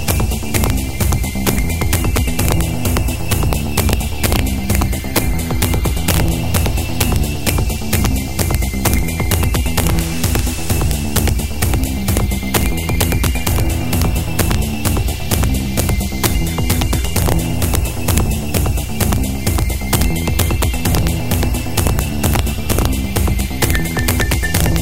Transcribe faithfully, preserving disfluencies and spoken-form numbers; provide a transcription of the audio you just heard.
(no speech)